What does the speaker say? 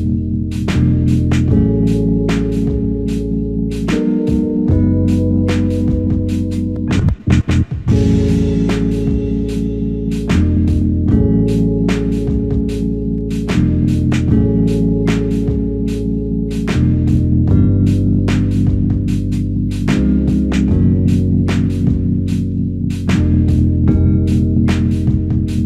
(no speech)